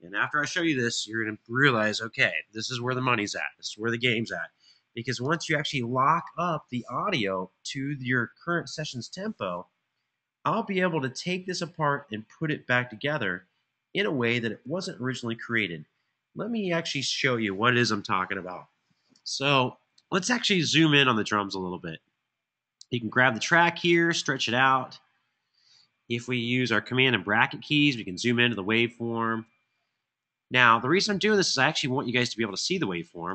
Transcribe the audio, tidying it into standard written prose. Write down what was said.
And after I show you this, you're going to realize, okay, this is where the money's at. This is where the game's at. Because once you actually lock up the audio to your current session's tempo, I'll be able to take this apart and put it back together in a way that it wasn't originally created. Let me actually show you what it is I'm talking about. So let's actually zoom in on the drums a little bit. You can grab the track here, stretch it out. If we use our command and bracket keys, we can zoom into the waveform. Now, the reason I'm doing this is I actually want you guys to be able to see the waveform.